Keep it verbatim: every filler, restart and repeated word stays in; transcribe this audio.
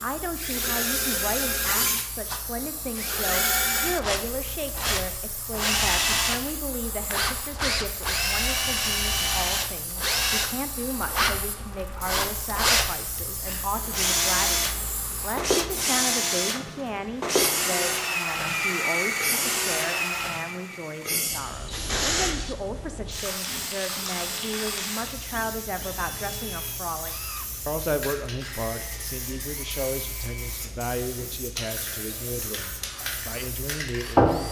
I don't see how you can write and act such splendid things, Joe. You're a regular Shakespeare, exclaimed Beth, who firmly believed that her sisters were gifted with wonderful genius in all things. We can't do much, so we can make our little sacrifices, and ought to do with gratitude. Let's do the sound of the baby piano, said Hannah, who always took a share in the family joys and sorrows. I'm getting too old for such things, observed Meg, who was as much a child as ever about dressing a frolic. Charles Edward, on his part, seemed eager to show his attendants the value which he attached to his new adornment. By entering immediately,